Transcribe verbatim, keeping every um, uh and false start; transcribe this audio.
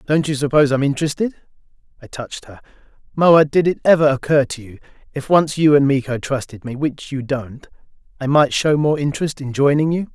Don't you suppose I'm interested?" I touched her. "Moa, did it ever occur to you, if once you and Miko trusted me, which you don't, I might show more interest in joining you?"